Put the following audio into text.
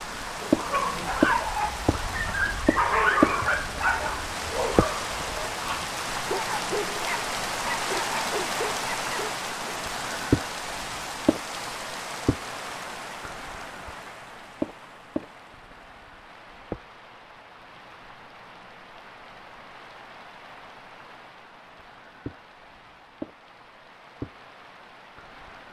(no speech)